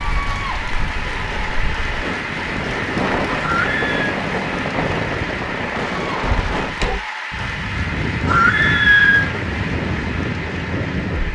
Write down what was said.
(no speech)